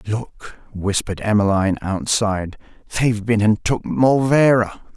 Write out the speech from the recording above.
"Look," whispered Emmeline outside, "they've been and took Morlvera."